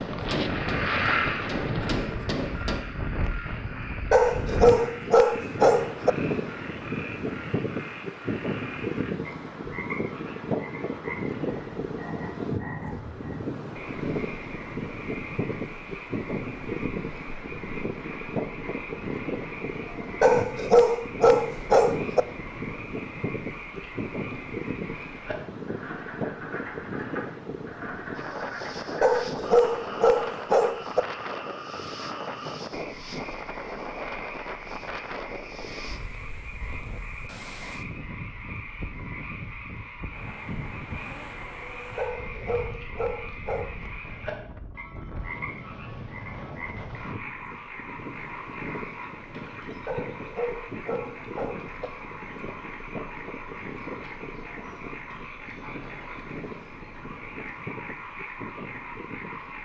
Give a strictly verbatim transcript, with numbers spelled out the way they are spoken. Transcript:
(no speech)